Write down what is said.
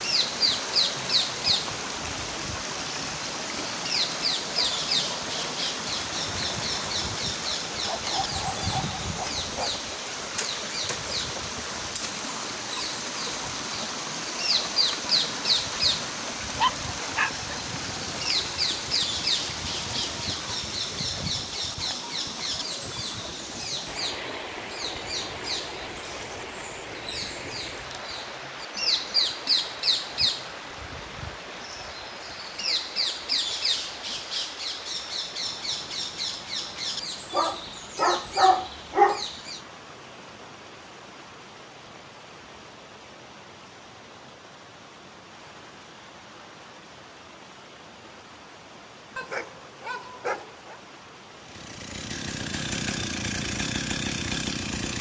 (no speech)